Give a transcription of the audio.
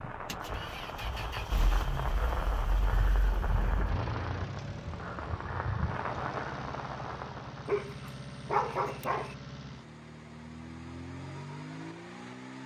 (no speech)